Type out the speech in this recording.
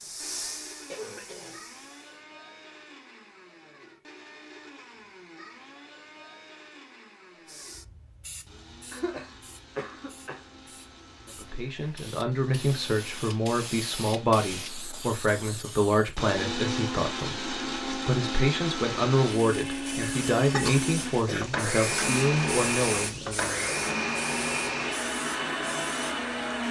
A patient and unremitting search for more of these small bodies or fragments of the large planet as he thought them. But his patience went unrewarded, and he died in 1840 without seeing or knowing another.